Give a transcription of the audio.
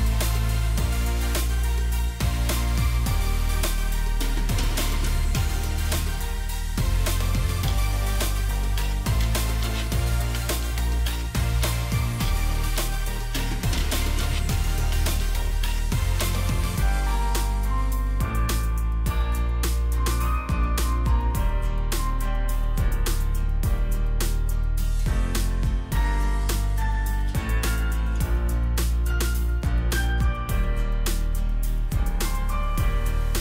(no speech)